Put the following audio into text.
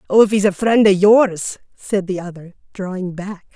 "Oh, if he's a friend of yours," said the other, drawing back.